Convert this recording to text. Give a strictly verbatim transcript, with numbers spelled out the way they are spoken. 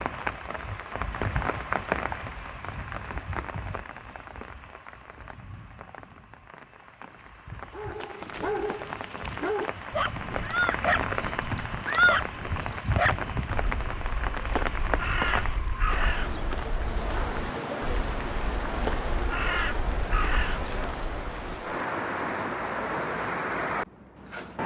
(no speech)